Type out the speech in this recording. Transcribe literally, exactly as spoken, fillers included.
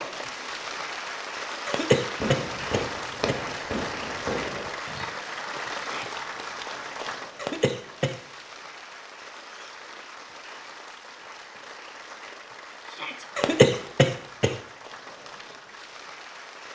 Vet.